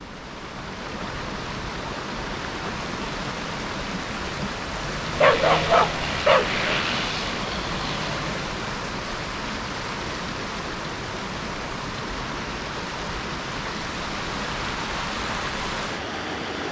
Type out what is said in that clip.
(no speech)